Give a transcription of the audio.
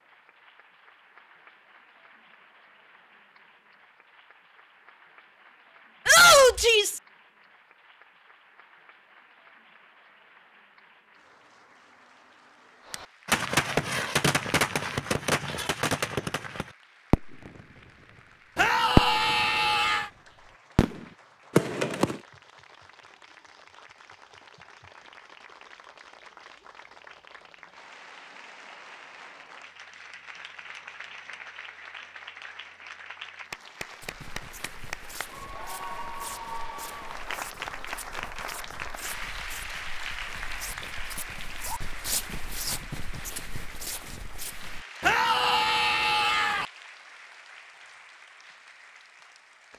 Oh, jeez!